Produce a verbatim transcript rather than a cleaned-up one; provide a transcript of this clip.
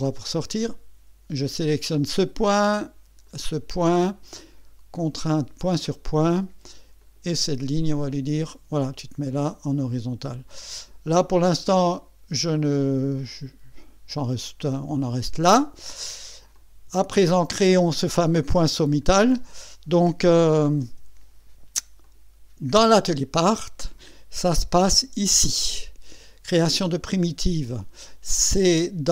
Pour sortir, je sélectionne ce point, ce point, contrainte point sur point, et cette ligne, on va lui dire, voilà, tu te mets là en horizontal. Là, pour l'instant, je ne, je, j'en reste, on en reste là. À présent, créons ce fameux point sommital. Donc, euh, dans l'atelier Part, ça se passe ici. Création de primitive, c'est dans